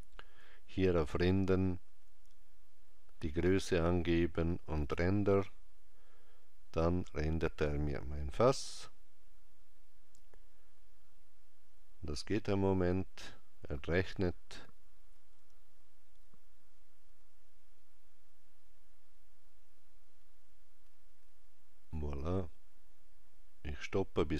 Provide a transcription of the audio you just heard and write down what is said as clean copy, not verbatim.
hier auf Rinden die Größe angeben und Render. Dann rendert er mir mein Fass. Das geht einen Moment, er rechnet. Voilà. Ich stoppe bis